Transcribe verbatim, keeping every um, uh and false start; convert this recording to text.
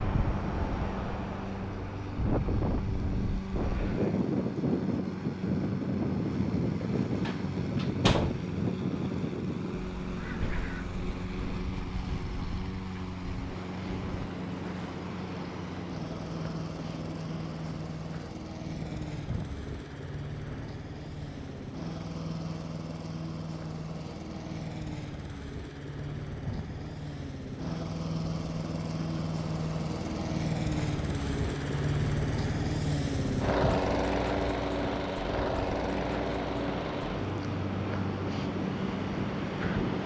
(no speech)